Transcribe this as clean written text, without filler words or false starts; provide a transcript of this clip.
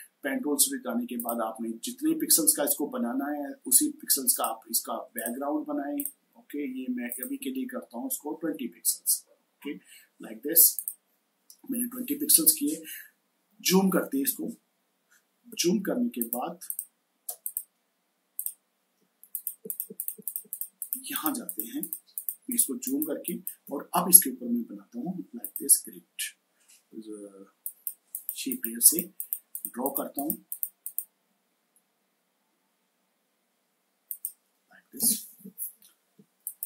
Pen tool split आने के बाद आपने जितने पिक्सल्स का इसको बनाना है उसी पिक्सल्स का आप इसका बैकग्राउंड बनाएं। ओके, ये मैं अभी के लिए करता हूँ इसको 20 पिक्सल्स। ओके, लाइक दिस मैंने 20 पिक्सल्स किए। जूम करते हैं इसको। जूम करने के बाद यहां जाते हैं, मैं इसको जूम करके और अब इसके ऊपर मैं बनाता हूँ like this grid. Shape layer से ड्रॉ करता हूं लाइक दिस।